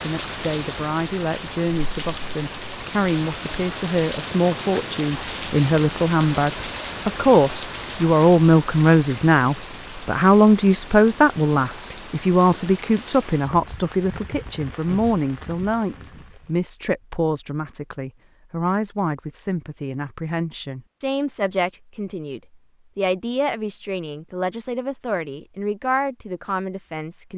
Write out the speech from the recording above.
The next day the bride-elect journeyed to Boston, carrying what appeared to her a small fortune in her little handbag. "Of course, you are all milk and roses now, but how long do you suppose that will last, if you are to be cooped up in a hot, stuffy little kitchen from morning till night?" Miss Tripp paused dramatically, her eyes wide with sympathy and apprehension. Same subject continued. The idea of restraining the legislative authority in regard to the common defense